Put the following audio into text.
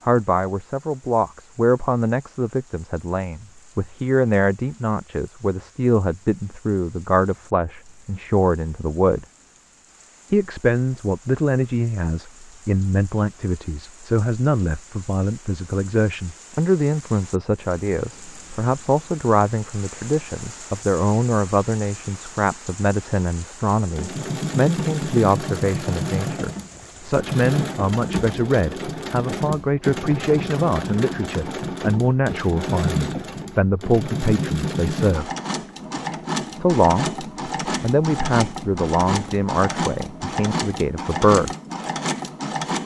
Hard by were several blocks whereupon the necks of the victims had lain, with here and there deep notches where the steel had bitten through the guard of flesh and shored into the wood. He expends what little energy he has in mental activities, so has none left for violent physical exertion. Under the influence of such ideas, perhaps also deriving from the traditions of their own or of other nations' scraps of medicine and astronomy, men came to the observation of nature. Such men are much better read, have a far greater appreciation of art and literature, and more natural refinement than the paltry patrons they serve. So long, and then we passed through the long, dim archway and came to the gate of the burg.